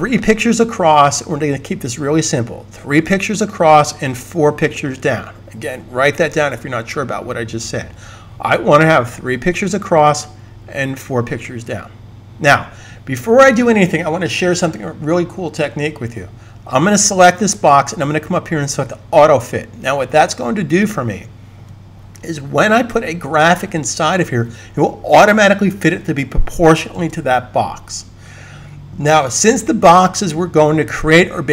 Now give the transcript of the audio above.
3 pictures across. We're going to keep this really simple. 3 pictures across and 4 pictures down. Again, write that down if you're not sure about what I just said. I want to have 3 pictures across and 4 pictures down. Now, before I do anything, I want to share something, a really cool technique with you. I'm going to select this box and I'm going to come up here and select auto fit. Now what that's going to do for me is when I put a graphic inside of here, it will automatically fit it to be proportionally to that box. Now, since the boxes we're going to create are